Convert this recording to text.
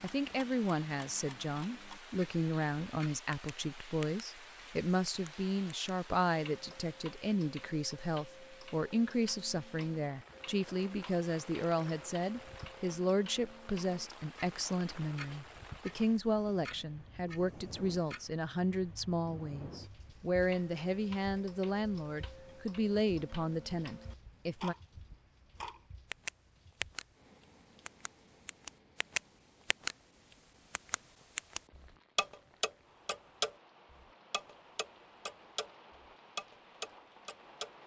"I think everyone has," said John, looking round on his apple-cheeked boys. It must have been a sharp eye that detected any decrease of health, or increase of suffering there; chiefly because, as the Earl had said, his lordship possessed an excellent memory. The Kingswell election had worked its results in 100 small ways, wherein the heavy hand of the landlord could be laid upon the tenant.